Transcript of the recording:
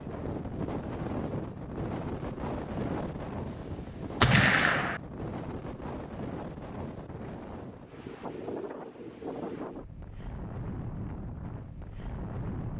(no speech)